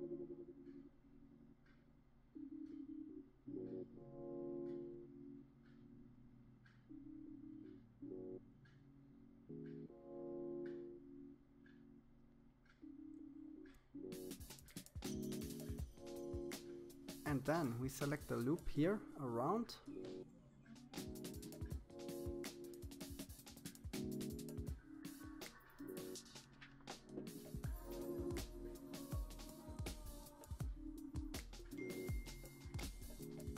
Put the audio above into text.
And then we select the loop here around.